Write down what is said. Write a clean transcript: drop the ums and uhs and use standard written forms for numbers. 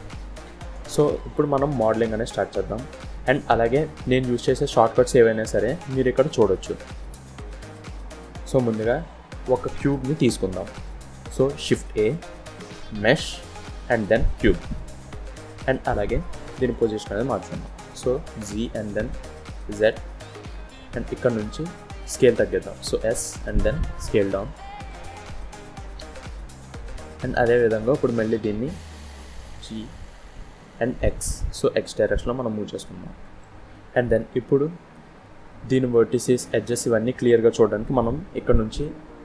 So ఇప్పుడు మనం modelling అనేది స్టార్ట్ చేద్దాం. అండ్ అలాగే నేను యూజ్ చేసే షార్ట్ కట్స్ ఏవైనా సరే మీరు ఇక్కడ చూడొచ్చు. సో ముందుగా ఒక క్యూబ్ని తీసుకుందాం. So shift A, mesh and then cube. And అలాగే దీని పొజిషన్ అనేది మార్చుకుందాం. So G and then Z. And ఇక్కడ నుంచి scale తగ్గిద్దాం. So yes and then scale down. And అదేవిధంగా ఇప్పుడు మళ్ళీ దీన్ని G and X. So X డైరెక్షన్లో మనం మూవ్ చేసుకుందాం. అండ్ దెన్ ఇప్పుడు దీని వర్టిసెస్, ఎడ్జెస్ ఇవన్నీ క్లియర్గా చూడడానికి మనం ఇక్కడ నుంచి